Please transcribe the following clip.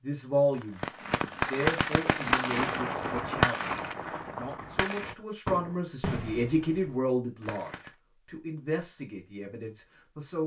this volume. Therefore, it relates to a challenge, not so much to astronomers as to the educated world at large, to investigate the evidence for so